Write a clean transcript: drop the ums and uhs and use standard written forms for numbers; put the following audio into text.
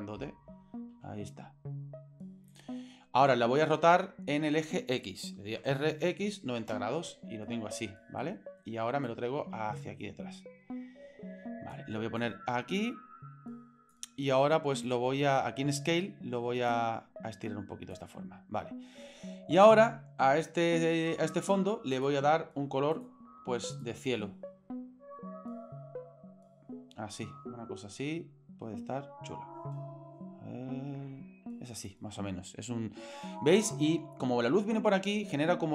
Ahí está. Ahora la voy a rotar en el eje X. Le digo RX 90 grados y lo tengo así, ¿vale? Y ahora me lo traigo hacia aquí detrás. Vale, lo voy a poner aquí. Y ahora pues lo voy a... Aquí en Scale lo voy a estirar un poquito de esta forma. Vale. Y ahora a este fondo le voy a dar un color pues de cielo. Así, una cosa así. Puede estar chula. Es así, más o menos. Es un... ¿Veis? Y como la luz viene por aquí, genera como